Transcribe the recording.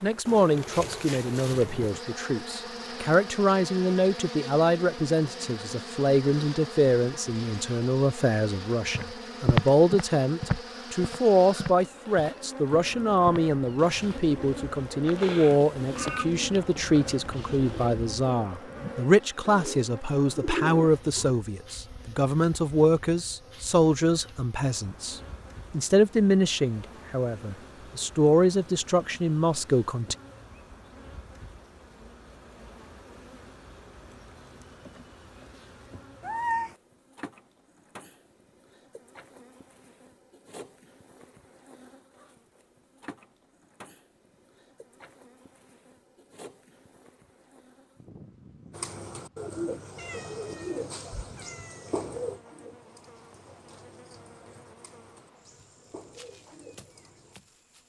Next morning, Trotsky made another appeal to the troops, characterising the note of the Allied representatives as a flagrant interference in the internal affairs of Russia, and a bold attempt to force by threats the Russian army and the Russian people to continue the war in execution of the treaties concluded by the Tsar. The rich classes opposed the power of the Soviets, the government of workers, soldiers and peasants. Instead of diminishing, however, the stories of destruction in Moscow continued.